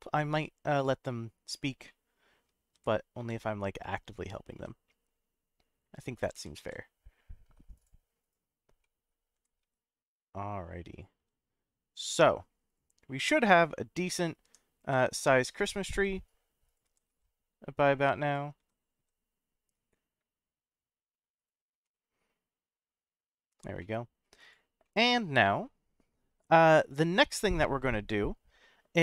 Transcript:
I might let them speak, but only if I'm like actively helping them. I think that seems fair. Alrighty. So, we should have a decent sized Christmas tree by about now. There we go. And now, the next thing that we're going to do